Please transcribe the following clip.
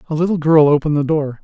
A little girl opened the door.